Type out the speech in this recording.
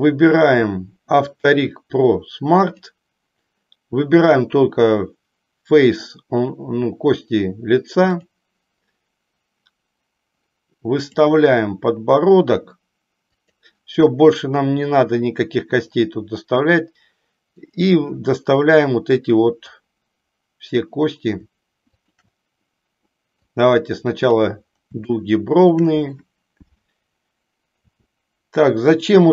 Выбираем Авторик Pro Smart. Выбираем только Face, кости лица. Выставляем подбородок. Все, больше нам не надо никаких костей тут доставлять. И доставляем вот эти вот все кости. Давайте сначала дуги бровные. Так, зачем